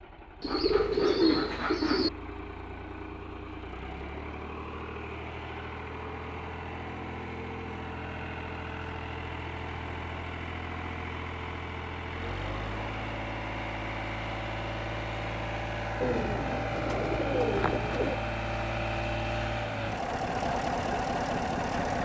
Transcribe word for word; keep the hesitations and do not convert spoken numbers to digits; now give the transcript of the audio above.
(no speech)